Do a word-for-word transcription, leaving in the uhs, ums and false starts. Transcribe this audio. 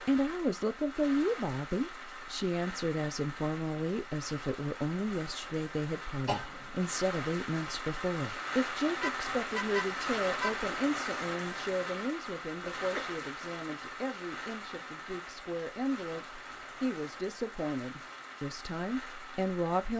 "And I was looking for you, Bobby," she answered as informally as if it were only yesterday they had parted, instead of eight months before. If Jake expected her to tear it open instantly and share the news with him before she had examined every inch of the big square envelope, he was disappointed. This time, and Rob